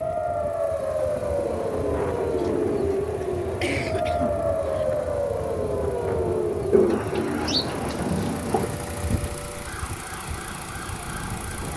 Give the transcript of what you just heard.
(no speech)